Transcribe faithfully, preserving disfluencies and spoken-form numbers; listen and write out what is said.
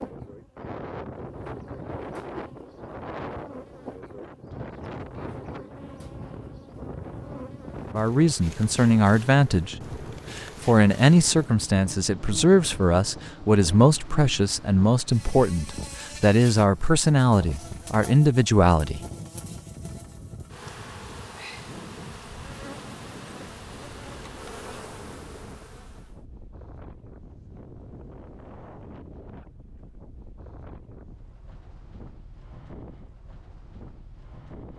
Our reason concerning our advantage. For in any circumstances it preserves for us what is most precious and most important, that is, our personality, our individuality.